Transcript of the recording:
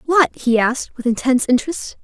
What? He asked, with intense interest.